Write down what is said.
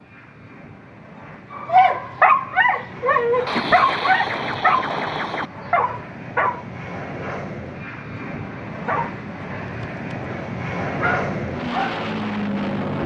(no speech)